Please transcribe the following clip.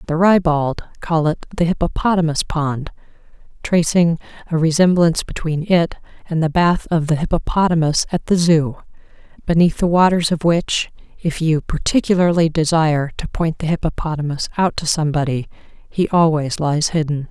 The Ribald call it the hippopotamus pond, tracing a resemblance between it and the bath of the hippopotamus at the zoo, beneath the waters of which, if you particularly desire to point the hippopotamus out to somebody, he always lies hidden.